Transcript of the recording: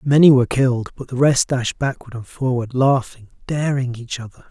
Many were killed, but the rest dashed backward and forward, laughing, daring each other.